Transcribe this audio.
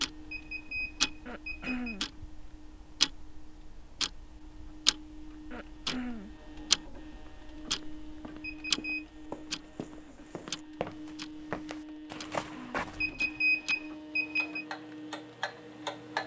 (no speech)